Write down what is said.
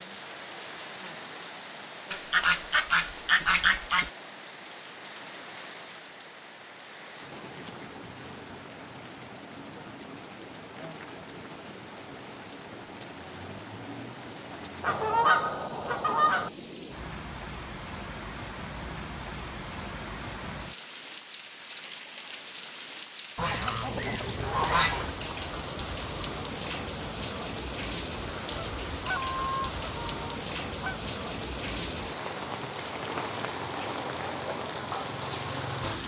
(no speech)